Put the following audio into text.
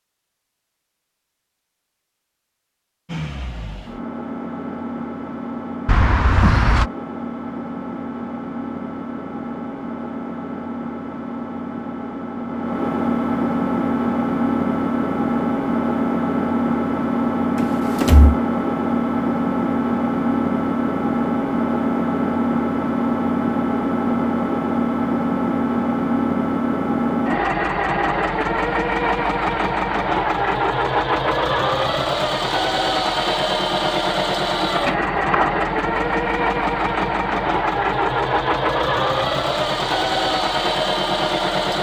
(no speech)